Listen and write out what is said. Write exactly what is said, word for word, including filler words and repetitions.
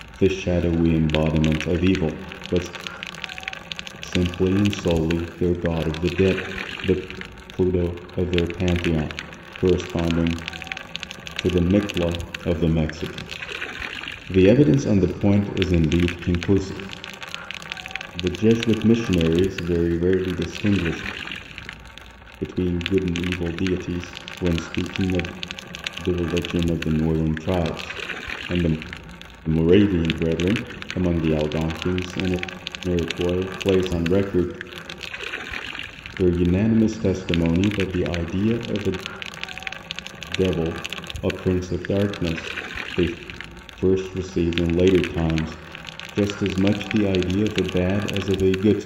the shadowy embodiment of evil, but simply and solely their god of the dead, the Pluto of their pantheon, corresponding to the Mictla of the Mexicans. The evidence on the point is indeed conclusive. The Jesuit missionaries very rarely distinguished between good and evil deities when speaking of the religion of the northern tribes, and the Moravian Brethren among the Algonquins and Iroquois place on record their unanimous testimony that the idea of a devil, a prince of darkness, they first received in later times, just as much the idea of a bad as of a good